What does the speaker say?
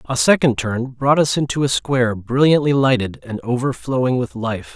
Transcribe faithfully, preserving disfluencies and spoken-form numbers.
A second turn brought us into a square brilliantly lighted and overflowing with life.